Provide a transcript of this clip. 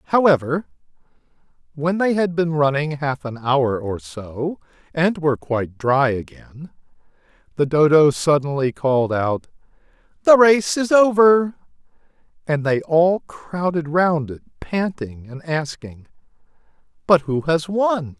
However, when they had been running half an hour or so, and were quite dry again, the dodo suddenly called out, "The race is over!" And they all crowded round it, panting and asking, "But who has won?"